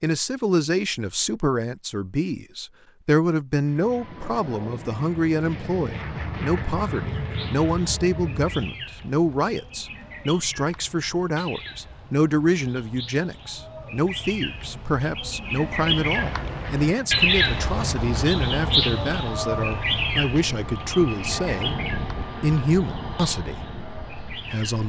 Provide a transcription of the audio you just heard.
In a civilization of super ants or bees, there would have been no problem of the hungry and unemployed, no poverty, no unstable government, no riots, no strikes for short hours, no derision of eugenics, no thieves, perhaps no crime at all. And the ants commit atrocities in and after their battles that are, I wish I could truly say, inhuman. Atrocity has on